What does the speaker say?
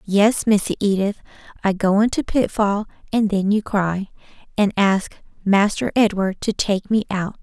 Yes, Missy Edith, I go into pitfall, and then you cry, and ask Master Edward to take me out.